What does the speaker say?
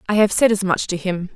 I have said as much to him.